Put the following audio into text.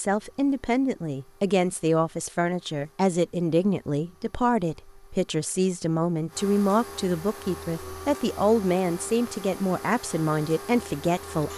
itself independently against the office furniture as it indignantly departed. Pitcher seized a moment to remark to the bookkeeper that the old man seemed to get more absent-minded and forgetful